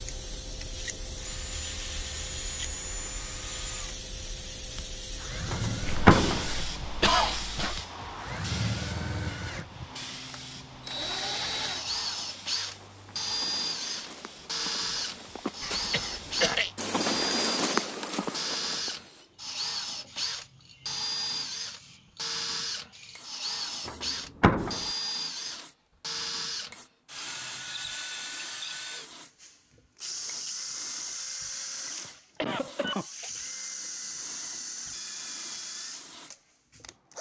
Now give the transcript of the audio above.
(no speech)